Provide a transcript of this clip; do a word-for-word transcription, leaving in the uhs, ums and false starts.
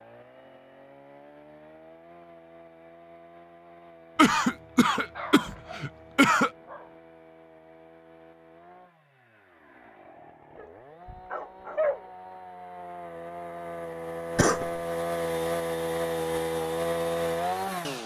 (no speech)